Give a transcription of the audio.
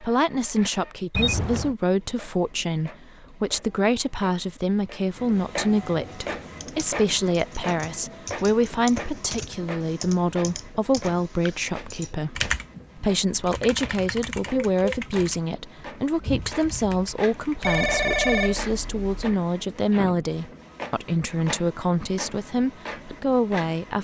Politeness in shopkeepers is a road to fortune, which the greater part of them are careful not to neglect, especially at Paris, where we find particularly the model of a well-bred shopkeeper. Patients well educated will beware of abusing it, and will keep to themselves all complaints which are useless towards a knowledge of their malady, not enter into a contest with him, but go away after